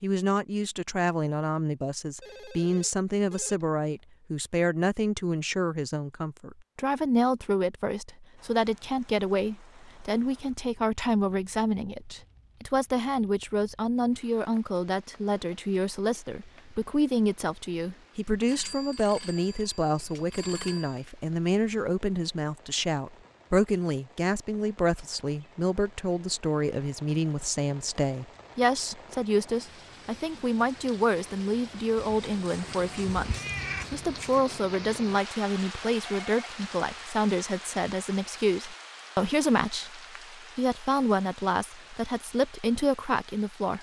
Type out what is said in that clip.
He was not used to traveling on omnibuses, being something of a sybarite who spared nothing to ensure his own comfort. Drive a nail through it first, so that it can't get away. Then we can take our time over examining it. It was the hand which wrote unknown to your uncle that letter to your solicitor, bequeathing itself to you. He produced from a belt beneath his blouse a wicked-looking knife, and the manager opened his mouth to shout. Brokenly, gaspingly, breathlessly, Milburgh told the story of his meeting with Sam Stay. "Yes," said Eustace. "I think we might do worse than leave dear old England for a few months. Mr. Borlsover doesn't like to have any place where dirt can collect," Saunders had said as an excuse. "Oh, here's a match." He had found one at last that had slipped into a crack in the floor.